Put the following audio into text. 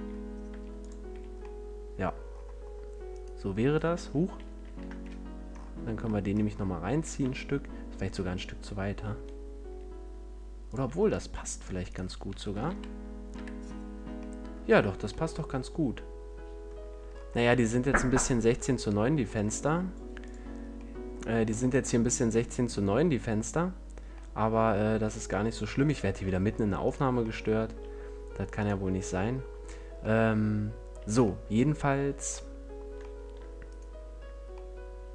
Ja. So wäre das. Huch. Dann können wir den nämlich nochmal reinziehen, ein Stück. Vielleicht sogar ein Stück zu weiter. Oder obwohl, das passt vielleicht ganz gut sogar. Ja doch, das passt doch ganz gut. Naja, die sind jetzt ein bisschen 16:9, die Fenster. Die sind jetzt hier ein bisschen 16:9, die Fenster. Aber das ist gar nicht so schlimm. Ich werde hier wieder mitten in der Aufnahme gestört. Das kann ja wohl nicht sein. So, jedenfalls